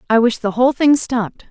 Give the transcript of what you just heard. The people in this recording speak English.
I wish the whole thing stopped.